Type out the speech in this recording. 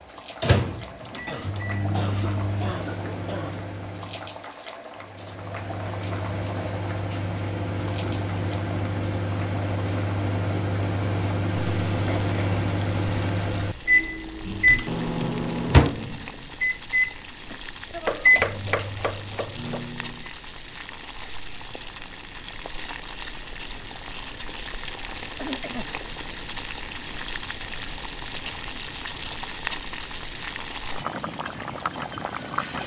(no speech)